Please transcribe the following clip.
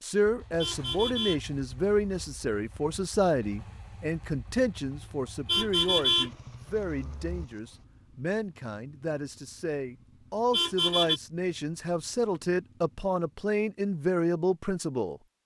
Sir, as subordination is very necessary for society, and contentions for superiority very dangerous, mankind, that is to say, all civilized nations have settled it upon a plain invariable principle.